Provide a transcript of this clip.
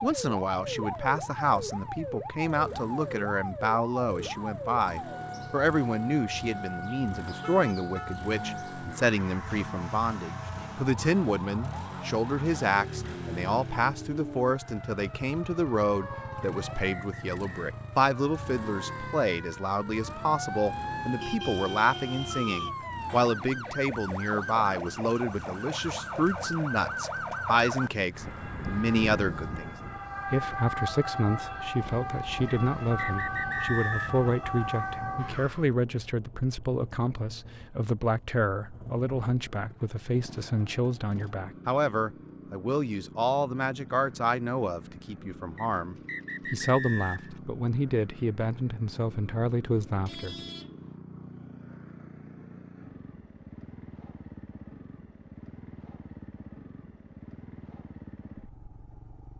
Once in a while she would pass a house and the people came out to look at her and bow low as she went by, for everyone knew she had been the means of destroying the wicked witch and setting them free from bondage. But the Tin Woodman shouldered his axe, and they all passed through the forest until they came to the road that was paved with yellow brick. 5 little fiddlers played as loudly as possible, and the people were laughing and singing, while a big table nearby was loaded with delicious fruits and nuts, pies and cakes, and many other good things. If, after 6 months, she felt that she did not love him, she would have full right to reject him. He carefully registered the principal accomplice of the Black Terror, a little hunchback with a face to send chills down your back. However, I will use all the magic arts I know of to keep you from harm. He seldom laughed, but when he did, he abandoned himself entirely to his laughter.